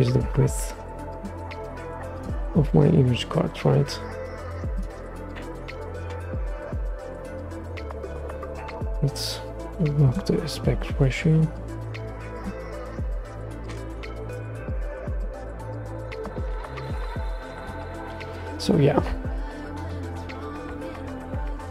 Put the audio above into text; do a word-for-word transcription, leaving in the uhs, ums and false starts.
is the width of my image card, right? Let's lock the aspect ratio. So yeah,